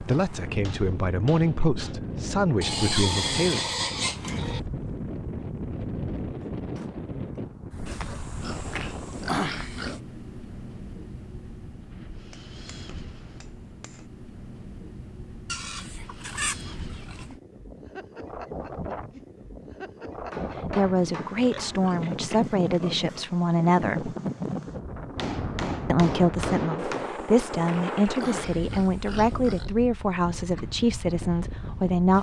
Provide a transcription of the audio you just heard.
The letter came to him by the morning post, sandwiched between his tailors. There was a great storm which separated the ships from one another. It killed the sentinel. This done, they entered the city and went directly to 3 or 4 houses of the chief citizens, where they knocked